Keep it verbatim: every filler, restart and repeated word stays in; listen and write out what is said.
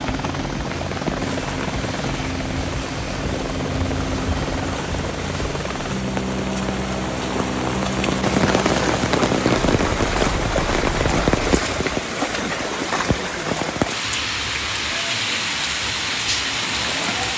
(no speech)